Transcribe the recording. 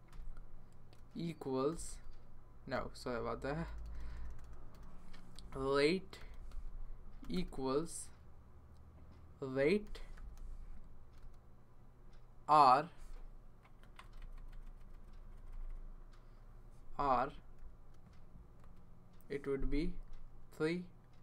equals, no, sorry about that, rate equals rate r it would be 3